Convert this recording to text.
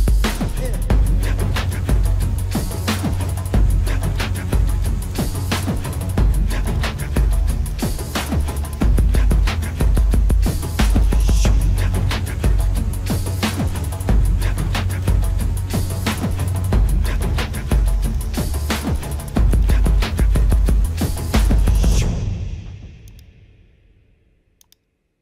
(no speech)